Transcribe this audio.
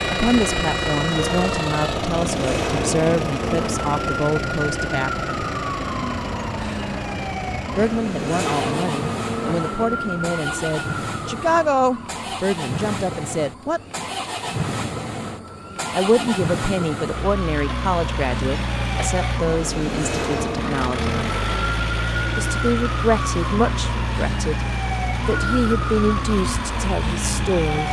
Upon this platform, he was going to mount a telescope to observe the eclipse off the Gold Coast tobacco. Bergman had won all the money, and when the porter came in and said, "Chicago!" Bergman jumped up and said, "What?" I wouldn't give a penny for the ordinary college graduate, except those from the Institutes of Technology. It was to be regretted, much regretted, that he had been induced to tell his story.